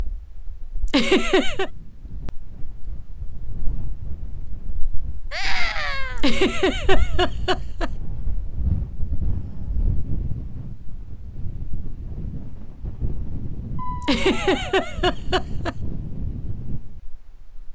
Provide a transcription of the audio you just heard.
(no speech)